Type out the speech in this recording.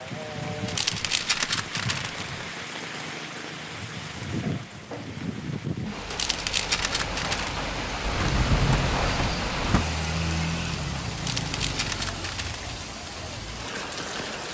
(no speech)